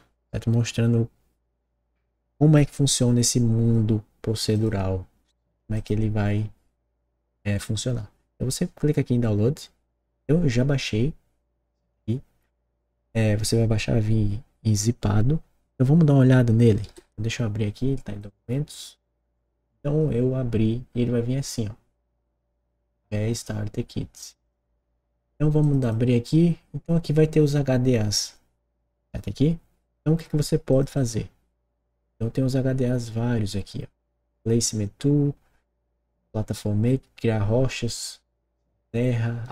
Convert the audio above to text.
Tá te mostrando como é que funciona esse mundo procedural. Como é que ele vai funcionar. Então você clica aqui em download. Eu já baixei. E, você vai baixar, vai vir em zipado. Então vamos dar uma olhada nele. Deixa eu abrir aqui, tá em documentos. Então eu abri e ele vai vir assim, ó. Starter Kit. Então vamos abrir aqui. Então aqui vai ter os HDAs. Certo aqui? Então o que você pode fazer? Então tem os HDAs vários aqui, ó. Placement Tool, Plataforma, criar rochas, terra,